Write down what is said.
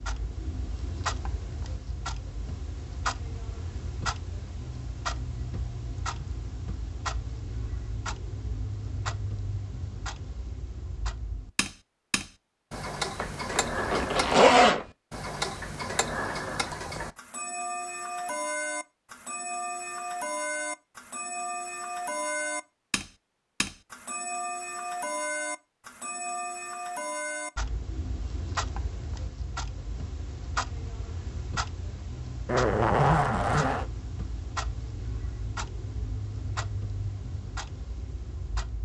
(no speech)